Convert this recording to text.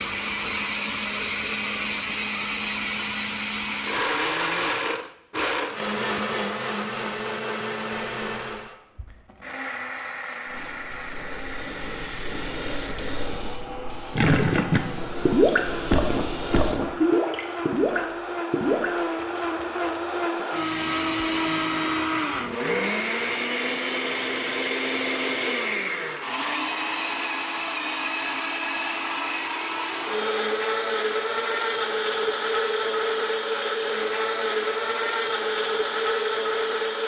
(no speech)